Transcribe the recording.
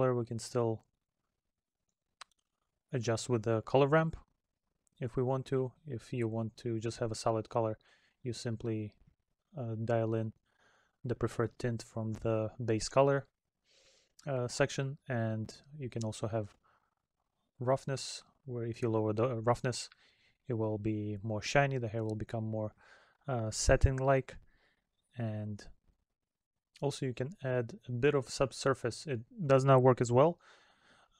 We can still adjust with the color ramp if we want to. If you want to just have a solid color, you simply dial in the preferred tint from the base color section, and you can also have roughness, where if you lower the roughness, it will be more shiny, the hair will become more satin-like. And also you can add a bit of subsurface. It does not work as well